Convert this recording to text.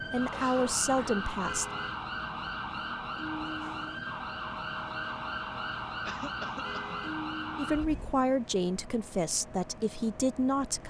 An hour seldom passed. Even required Jane to confess that if he did not